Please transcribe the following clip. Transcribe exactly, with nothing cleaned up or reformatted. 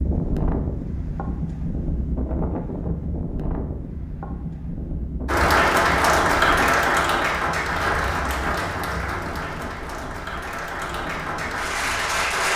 (no speech)